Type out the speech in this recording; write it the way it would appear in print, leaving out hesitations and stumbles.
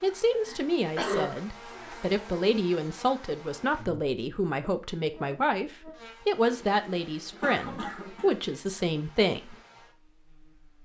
"It seems to me," I said, "that if the lady you insulted was not the lady whom I hope to make my wife, it was that lady's friend, which is the same thing."